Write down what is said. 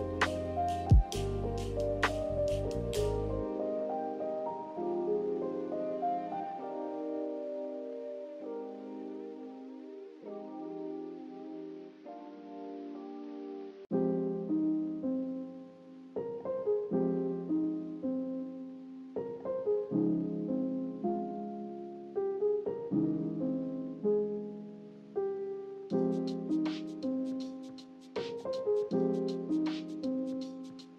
(no speech)